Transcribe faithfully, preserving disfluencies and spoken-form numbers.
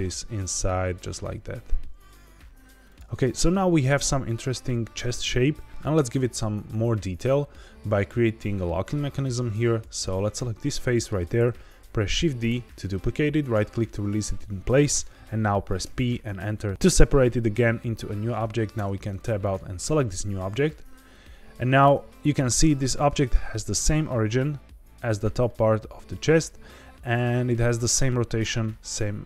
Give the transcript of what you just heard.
this inside just like that. Okay, so now we have some interesting chest shape. Now let's give it some more detail by creating a locking mechanism here. So let's select this face right there, press Shift D to duplicate it, right click to release it in place, and now press P and enter to separate it again into a new object. Now we can tab out and select this new object. And now you can see this object has the same origin as the top part of the chest, and it has the same rotation, same